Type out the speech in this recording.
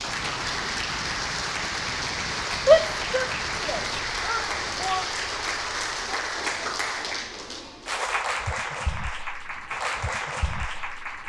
(no speech)